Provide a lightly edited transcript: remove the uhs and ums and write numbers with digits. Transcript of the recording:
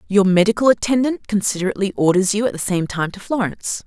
Your medical attendant considerately orders you at the same time to Florence.